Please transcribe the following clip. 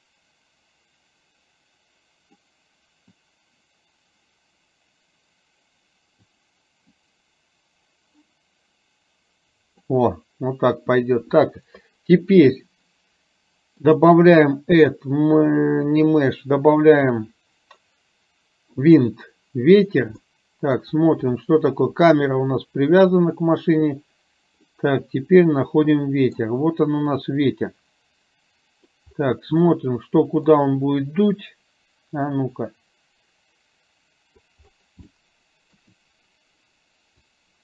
О, вот так пойдет. Так, теперь добавляем не mesh, добавляем wind, ветер. Так, смотрим, что такое. Камера у нас привязана к машине. Так, теперь находим ветер. Вот он у нас ветер. Так, смотрим, что куда он будет дуть. А ну-ка.